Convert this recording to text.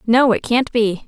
No, it can't be.